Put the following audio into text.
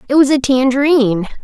It was a tangerine.